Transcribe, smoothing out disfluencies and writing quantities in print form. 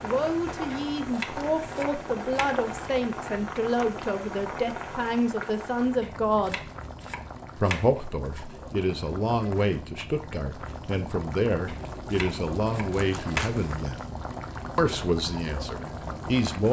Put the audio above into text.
Woe to ye who pour forth the blood of saints and gloat over the death pangs of the sons of God! From Hochdorf it is a long way to Stuttgart, and from there it is a long way to Heaven again. Hoarse was the answer. These